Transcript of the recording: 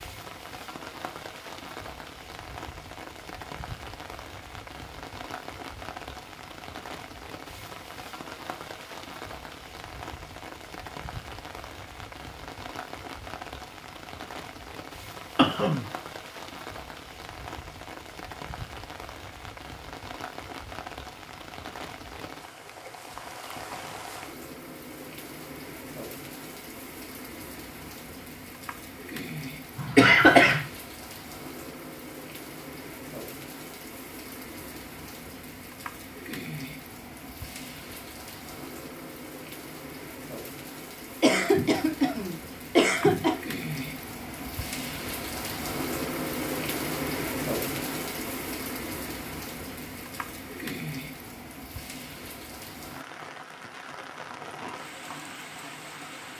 (no speech)